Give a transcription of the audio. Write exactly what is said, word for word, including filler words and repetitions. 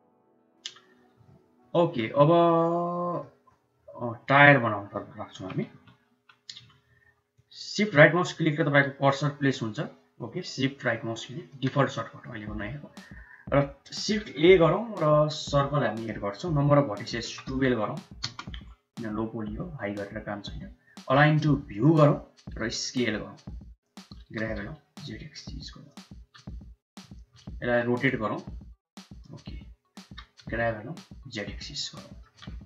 okay अब tyre बनाउन राख्छौं हामी शिफ्ट राइट माउस क्लिक गरेर तपाईको कर्सर प्लेस हुन्छ okay shift right mouse click default shortcut अहिले बनाएको र शिफ्ट ए गरौँ र सर्कल हामी एड गर्छौं नम्बर अफ भर्टिसेस बाह्र गरौँ किन लो पोली हो हाई गरेर काम छैन अलाइन टु भ्यू गरौँ र स्केल गरौँ ग्राब गरौँ जेडएक्स चीज गरौँ यसलाई रोटेट गरौँ ओके ग्राब गरौँ जेडएक्सिस गरौँ